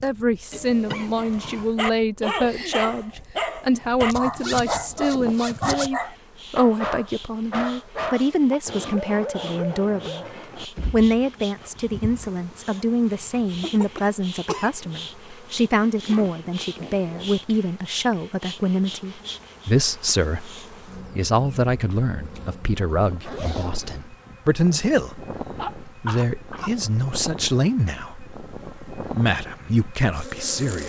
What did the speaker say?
every sin of mine she will lay to her charge. And how am I to lie still in my grave? Oh, I beg your pardon, Mary. But even this was comparatively endurable. When they advanced to the insolence of doing the same in the presence of the customer, she found it more than she could bear with even a show of equanimity. This, sir, is all that I could learn of Peter Rugg in Boston. Burton's Hill? There is no such lane now. Madam, you cannot be serious.